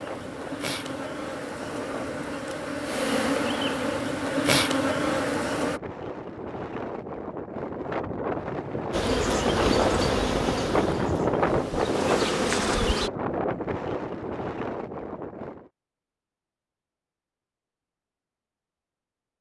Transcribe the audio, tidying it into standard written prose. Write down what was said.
(no speech)